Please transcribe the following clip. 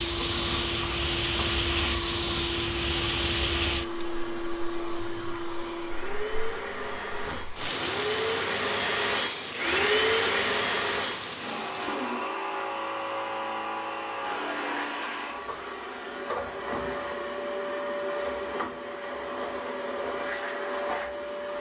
(no speech)